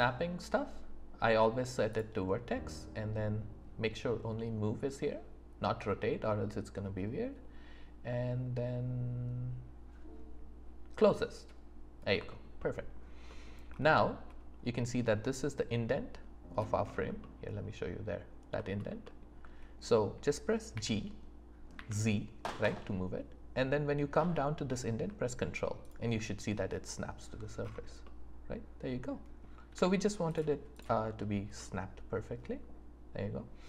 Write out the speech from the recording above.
snapping stuff, I always set it to vertex and then make sure only move is here, not rotate, or else it's going to be weird. And then close this. There you go. Perfect. Now you can see that this is the indent of our frame. Here, let me show you there, that indent. So just press G, Z, right, to move it. And then when you come down to this indent, press Control, and you should see that it snaps to the surface, right? There you go. So we just wanted it to be snapped perfectly. There you go.